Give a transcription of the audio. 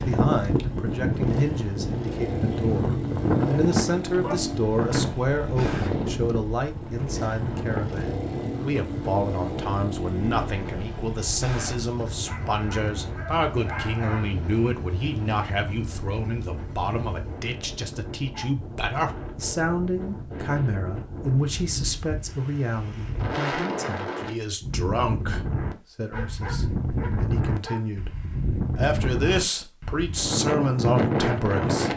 Behind, projecting hinges indicated a door, and in the center of this door a square opening showed a light inside the caravan. "We have fallen on times when nothing can equal the cynicism of spongers. If our good king only knew it, would he not have you thrown into the bottom of a ditch just to teach you better?" Sounding chimera in which he suspects a reality. He hates him. "He is drunk," said Ursus, and he continued, "After this, preach sermons on temperance."